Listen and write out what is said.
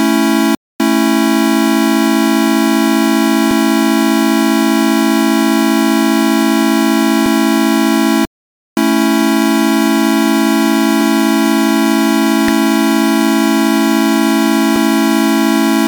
(no speech)